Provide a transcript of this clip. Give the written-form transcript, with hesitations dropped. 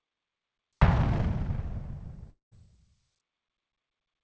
(no speech)